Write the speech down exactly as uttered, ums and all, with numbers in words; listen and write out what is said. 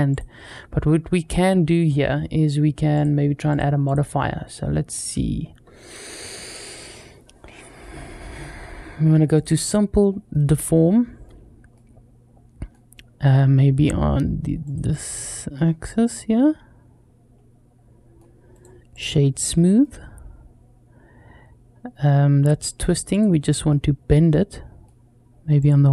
And but what we can do here is we can maybe try and add a modifier. So let's see. We want to go to simple deform. Uh, maybe on the, this axis here. Shade smooth. Um, that's twisting. We just want to bend it. Maybe on the